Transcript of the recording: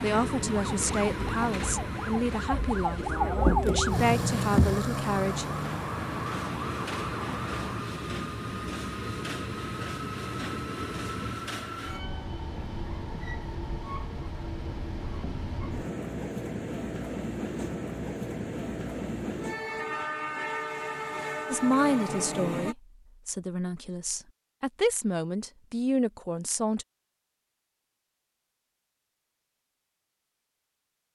They offered to let her stay at the palace and lead a happy life, but she begged to have a little carriage. "It's my little story," said the ranunculus. At this moment, the unicorn sauntered